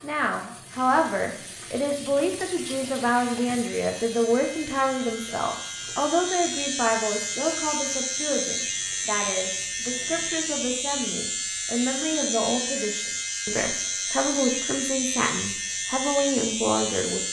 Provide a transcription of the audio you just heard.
Now, however, it is believed that the Jews of Alexandria did the work entirely themselves, although their Greek Bible is still called the Septuagint, that is, the scriptures of the 70, in memory of the old tradition. Covered with crimson satin, heavily embroidered with